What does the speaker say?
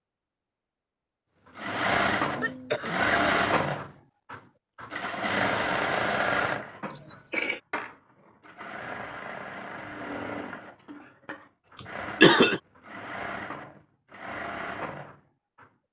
(no speech)